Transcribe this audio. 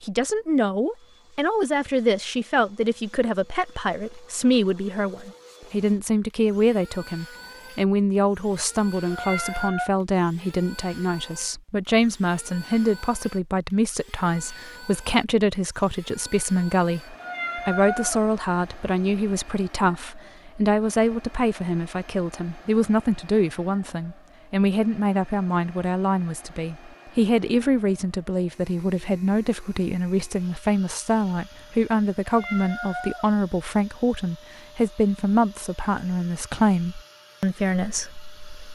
He doesn't know? And always after this, she felt that if you could have a pet pirate, Smee would be her one. He didn't seem to care where they took him, and when the old horse stumbled and close upon fell down, he didn't take notice. But James Marston, hindered possibly by domestic ties, was captured at his cottage at Specimen Gully. I rode the sorrel hard, but I knew he was pretty tough, and I was able to pay for him if I killed him. There was nothing to do, for one thing, and we hadn't made up our mind what our line was to be. He had every reason to believe that he would have had no difficulty in arresting the famous Starlight, who, under the cognomen of the Honourable Frank Horton, has been for months a partner in this claim. Unfairness.